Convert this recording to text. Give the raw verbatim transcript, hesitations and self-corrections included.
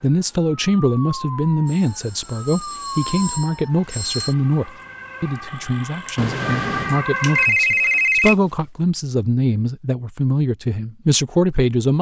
"Then this fellow Chamberlain must have been the man," said Spargo. "He came to Market Milcaster from the north, related to transactions at Market Milcaster." Spargo caught glimpses of names that were familiar to him. Mister Quarterpage was among